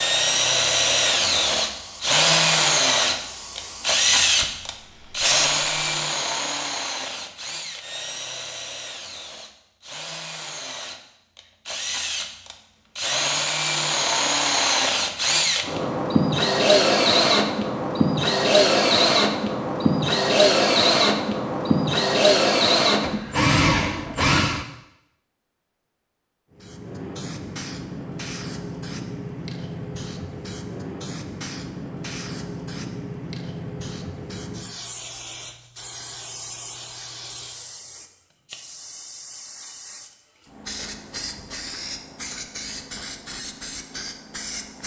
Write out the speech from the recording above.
(no speech)